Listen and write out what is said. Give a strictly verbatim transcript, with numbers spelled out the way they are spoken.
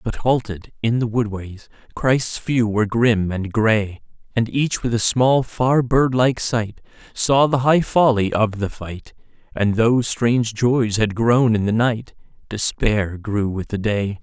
But halted in the woodways, Christ's few were grim and grey, and each with a small, far bird-like sight saw the high folly of the fight. And though strange joys had grown in the night, despair grew with the day.